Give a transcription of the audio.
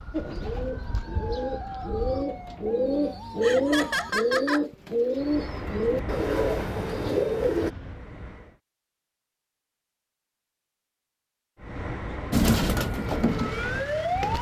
(no speech)